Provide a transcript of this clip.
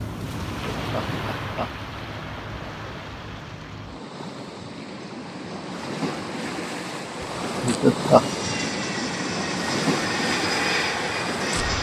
(no speech)